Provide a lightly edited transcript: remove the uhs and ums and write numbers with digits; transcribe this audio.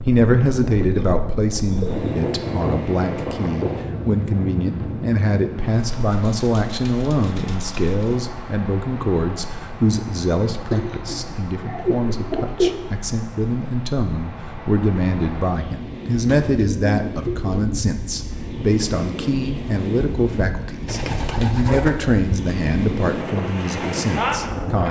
He never hesitated about placing it on a black key when convenient, and had it passed by muscle action alone in scales and broken chords, whose zealous practice in different forms of touch, accent, rhythm, and tone were demanded by him. His method is that of common sense, based on key analytical faculties, and he never trains the hand apart from the musical sense.